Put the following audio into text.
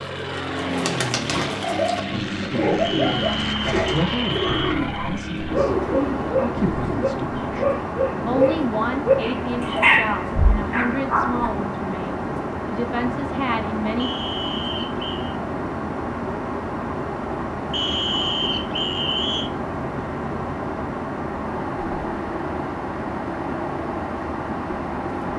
Only one 8-inch shell and 100 small ones remained. The defenses had in many